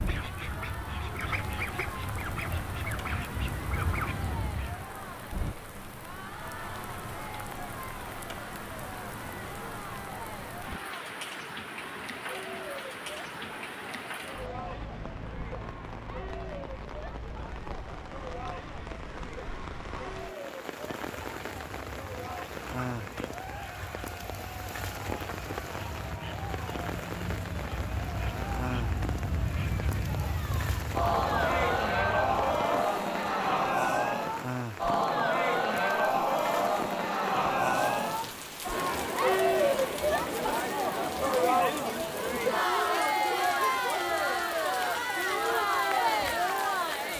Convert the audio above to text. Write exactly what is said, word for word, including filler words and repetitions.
(no speech)